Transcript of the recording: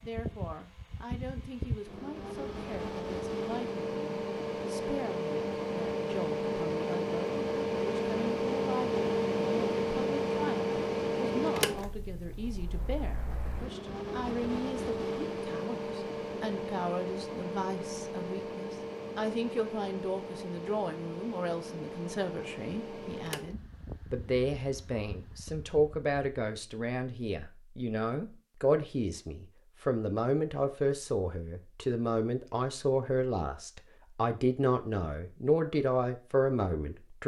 Therefore, I don't think he was quite so careful as he might have been to spare me that jolt upon the elbow, which, coming from the Bible and the public triumph, was not altogether easy to bear. Christian irony is the complete cowardice, and cowardice the vice of weakness. I think you'll find Dorcas in the drawing room, or else in the conservatory, he added. But there has been some talk about a ghost around here, you know. God hears me. From the moment I first saw her to the moment I saw her last, I did not know, nor did I for a moment